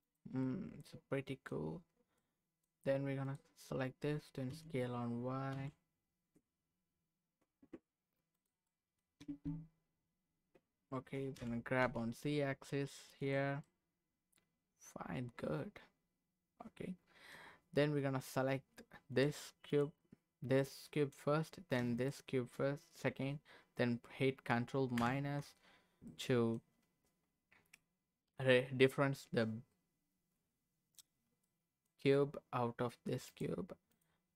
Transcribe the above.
It's pretty cool. Then we're gonna select this, then scale on Y. Okay, then grab on Z axis here. Fine, good. Okay, then we're gonna select this cube first, then this cube first, second, then hit Ctrl minus to difference the cube out of this cube.